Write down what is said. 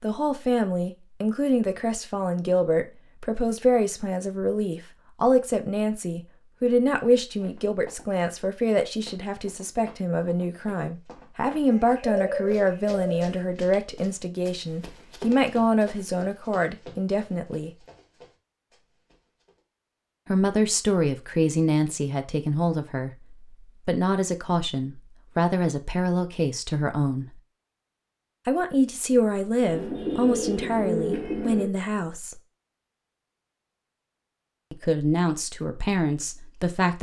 The whole family, including the crestfallen Gilbert, proposed various plans of relief, all except Nancy, who did not wish to meet Gilbert's glance for fear that she should have to suspect him of a new crime. Having embarked on a career of villainy under her direct instigation, he might go on of his own accord, indefinitely. Her mother's story of crazy Nancy had taken hold of her, but not as a caution, rather as a parallel case to her own. I want you to see where I live, almost entirely, when in the house. He could announce to her parents the fact